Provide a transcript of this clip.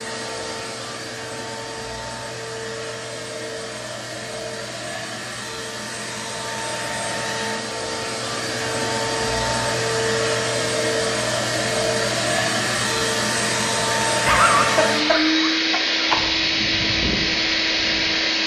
(no speech)